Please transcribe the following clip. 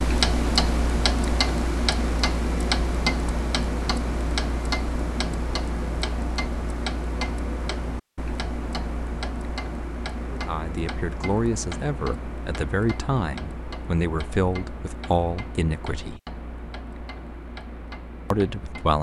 They appeared glorious as ever at the very time when they were filled with all iniquity. Started with dwelling